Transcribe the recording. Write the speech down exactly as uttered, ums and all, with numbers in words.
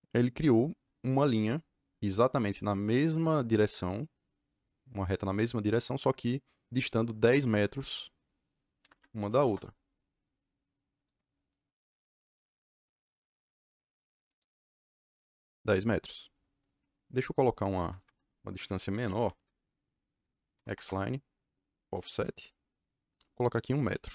ele criou uma linha exatamente na mesma direção, uma reta na mesma direção, só que distando dez metros uma da outra. dez metros. Deixa eu colocar uma, uma distância menor. X-line, offset. Vou colocar aqui um metro.